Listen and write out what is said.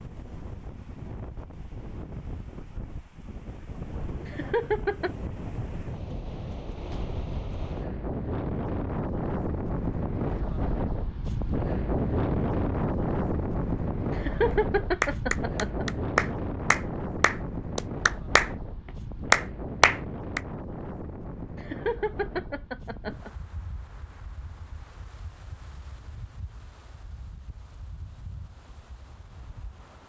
(no speech)